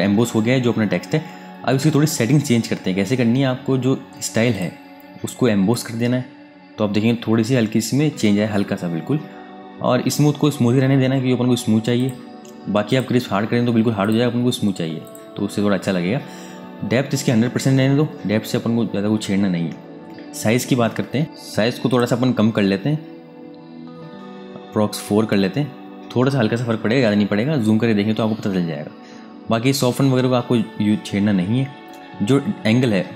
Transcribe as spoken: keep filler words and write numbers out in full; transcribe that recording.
Emboss हो गया है जो अपना टेक्स्ट है। अब इसकी थोड़ी सेटिंग्स चेंज करते हैं। कैसे करनी है, आपको जो स्टाइल है उसको एम्बोस कर देना है। तो आप देखेंगे थोड़ी सी हल्की सी में चेंज है, हल्का सा बिल्कुल। और स्मूथ को स्मूथ ही रहने देना है क्योंकि अपन को स्मूथ चाहिए। बाकी आप क्रिस्प हार्ड करें तो बिल्कुल हार्ड हो जाएगा, अपन को स्मूथ चाहिए तो उससे थोड़ा अच्छा लगेगा। डेप्थ इसकी हंड्रेड परसेंट रहने दो, डेप्थ से अपन को ज़्यादा कुछ छेड़ना नहीं है। साइज़ की बात करते हैं, साइज़ को थोड़ा सा अपन कम कर लेते हैं, अप्रॉक्स फोर कर लेते हैं। थोड़ा सा हल्का सा फर्क पड़ेगा, ज़्यादा नहीं पड़ेगा। जूम करके देखें तो आपको पता चल जाएगा। बाकी सॉफ्टन वगैरह को आपको यूज छेड़ना नहीं है। जो एंगल है